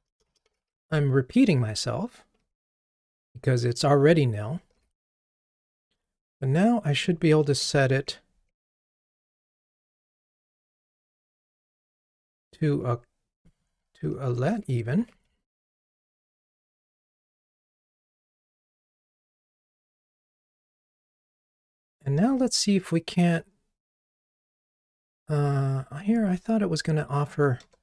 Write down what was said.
I'm repeating myself because it's already nil. But now I should be able to set it to a let even. And now let's see if we can't, here I thought it was going to offer